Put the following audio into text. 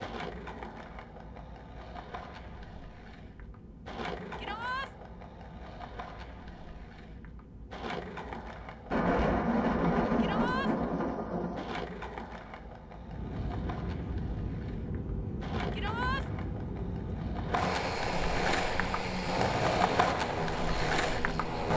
Get off! Get off! Get off!